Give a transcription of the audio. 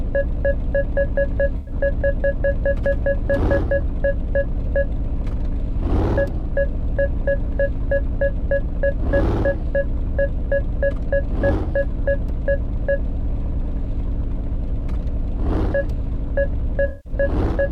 (no speech)